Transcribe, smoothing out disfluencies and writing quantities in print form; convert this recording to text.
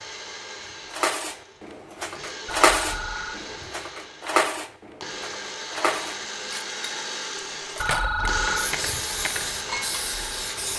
(no speech)